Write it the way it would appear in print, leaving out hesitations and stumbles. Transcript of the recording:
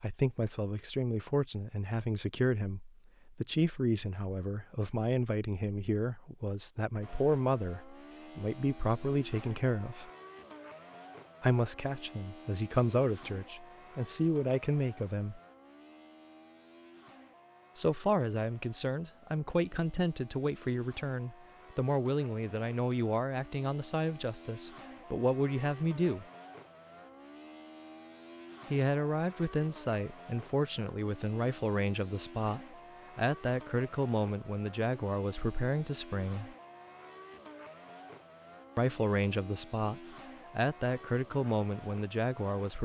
I think myself extremely fortunate in having secured him. The chief reason, however, of my inviting him here was that my poor mother might be properly taken care of. I must catch him as he comes out of church, and see what I can make of him. So far as I am concerned, I'm quite contented to wait for your return, the more willingly that I know you are acting on the side of justice. But what would you have me do?" He had arrived within sight, and fortunately within rifle range of the spot, at that critical moment when the jaguar was preparing to spring.